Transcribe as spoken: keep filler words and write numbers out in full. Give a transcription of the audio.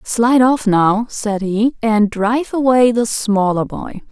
"Slide off now," said he, "and drive away the smaller boy."